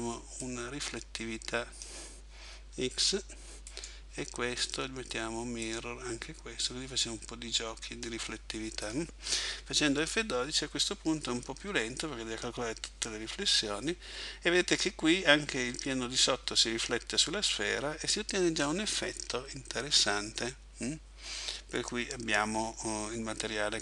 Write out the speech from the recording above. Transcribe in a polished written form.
una riflettività X, e questo mettiamo mirror anche questo, quindi facciamo un po' di giochi di riflettività. Facendo F12 a questo punto è un po' più lento perché deve calcolare tutte le riflessioni, e vedete che qui anche il piano di sotto si riflette sulla sfera e si ottiene già un effetto interessante, per cui abbiamo il materiale